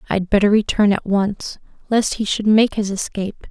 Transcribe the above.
I'd better return at once, lest he should make his escape.